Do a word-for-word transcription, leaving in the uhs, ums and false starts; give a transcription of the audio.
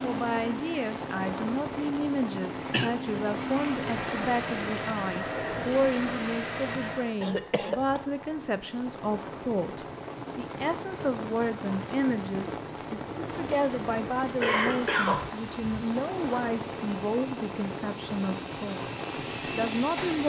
For by ideas I do not mean images such as are formed at the back of the eye or in the midst of the brain, but the conceptions of thought. The essence of words and images is put together by bodily motions which in no wise involve the conception of thought, does not involve